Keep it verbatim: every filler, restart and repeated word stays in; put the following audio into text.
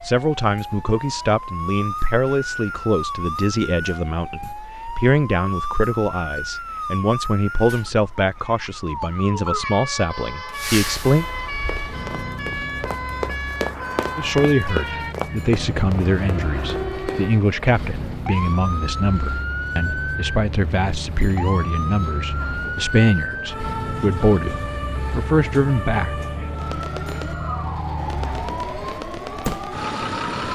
Several times Mukoki stopped and leaned perilously close to the dizzy edge of the mountain, peering down with critical eyes, and once when he pulled himself back cautiously by means of a small sapling, he explained, "It sorely hurt that they succumbed to their injuries, the English captain being among this number, and, despite their vast superiority in numbers, the Spaniards, who had boarded, were first driven back